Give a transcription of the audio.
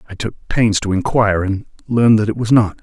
I took pains to inquire and learned that it was not.